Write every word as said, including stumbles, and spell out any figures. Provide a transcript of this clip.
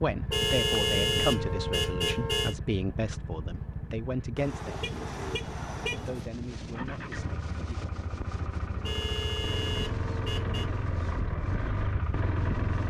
When, therefore, they had come to this resolution, as being best for them, they went against their enemies. Those enemies were not dismissed, but